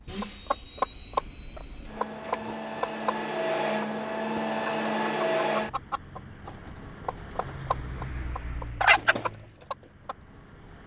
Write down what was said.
(no speech)